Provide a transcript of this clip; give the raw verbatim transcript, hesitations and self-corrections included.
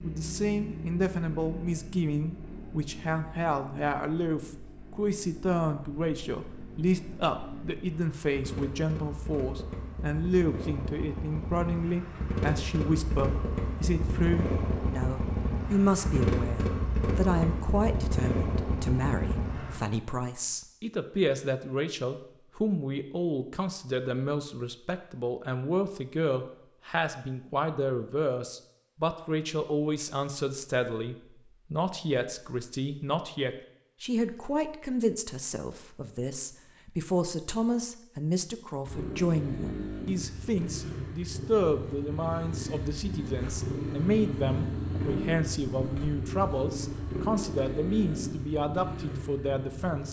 with the same indefinable misgiving which had held her aloof. Christie turned to Rachel, lifted up the hidden face with gentle force, and looked into it imploringly as she whispered, "Is it true?" "No. You must be aware that I am quite determined to marry Fanny Price." It appears that Rachel, whom we all consider the most respectable and worthy girl, has been quite the reverse. But Rachel always answered steadily, "Not yet, Christie, not yet." She had quite convinced herself of this before Sir Thomas and Mister Crawford joined them. These things disturbed the minds of the citizens, and made them, apprehensive of new troubles, consider the means to be adopted for their defense